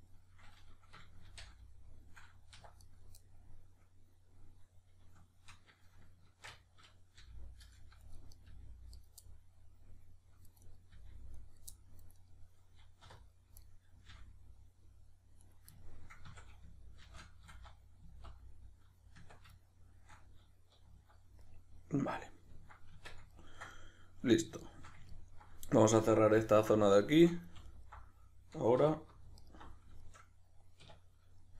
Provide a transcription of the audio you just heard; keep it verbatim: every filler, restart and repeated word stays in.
Vale. Listo. Vamos a cerrar esta zona de aquí. Ahora.